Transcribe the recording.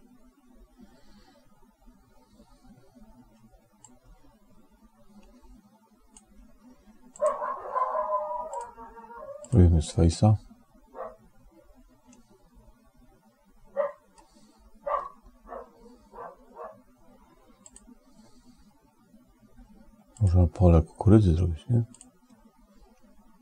Robimy z face'a. Można pole kukurydzy zrobić, nie?